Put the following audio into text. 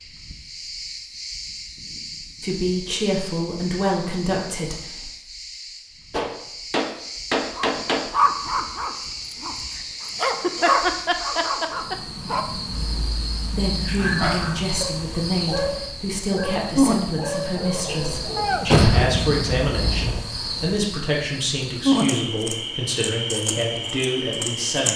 To be cheerful and well conducted. Then Groom began jesting with the maid, who still kept a semblance of her mistress. She asked for examination, and this protection seemed excusable, considering that he had to do at least 7